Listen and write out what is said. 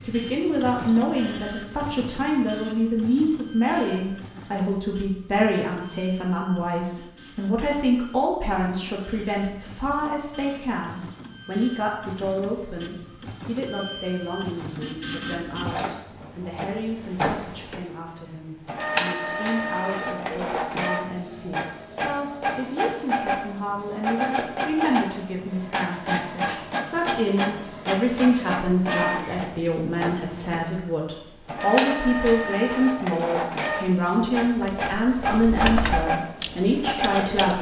To begin without knowing that at such a time there will be the means of marrying, I hold to be very unsafe and unwise, and what I think all parents should prevent as far as they can. When he got the door open, he did not stay long in the room, but went out, and the Harrys and Cottage came after him, and it streamed out of both lawn and field. Charles, if you see Captain Harville anywhere, remember to give Miss Anne's message. Got in, everything happened just as the old man had said it would. All the people, great and small, came round him like ants on an anthill, and each tried to